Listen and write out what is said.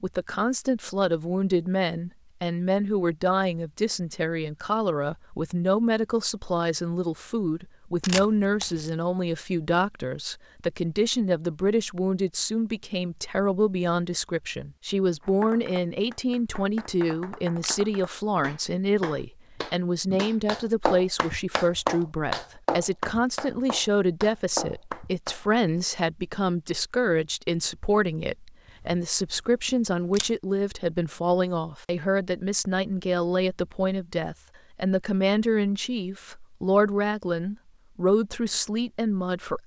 With the constant flood of wounded men, and men who were dying of dysentery and cholera, with no medical supplies and little food, with no nurses and only a few doctors, the condition of the British wounded soon became terrible beyond description. She was born in 1822 in the city of Florence in Italy, and was named after the place where she first drew breath. As it constantly showed a deficit, its friends had become discouraged in supporting it, and the subscriptions on which it lived had been falling off. They heard that Miss Nightingale lay at the point of death, and the Commander-in-Chief, Lord Raglan, rode through sleet and mud for